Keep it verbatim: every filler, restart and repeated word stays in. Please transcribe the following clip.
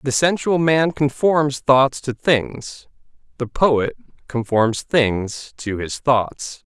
The sensual man conforms thoughts to things. The poet conforms things to his thoughts.